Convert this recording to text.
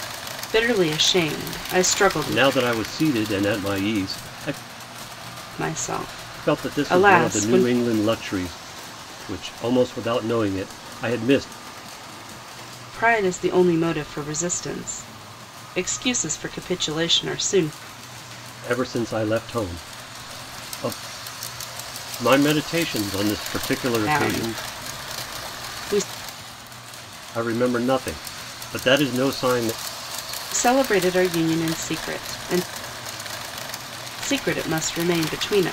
Bitterly ashamed, I struggled. Now that I was seated and at my ease, I felt that this was one of the New England luxuries, which, almost without knowing it, I had missed. Pride is the only motive for resistance. Excuses for capitulation are soon. Ever since I left home. My meditations on this particular occasion, I remember nothing, but that is no sign that... We celebrated our union in secret, and secret it must remain between us.